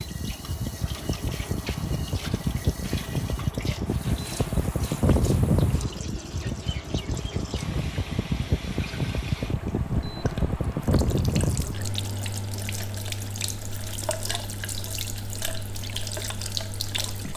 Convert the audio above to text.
(no speech)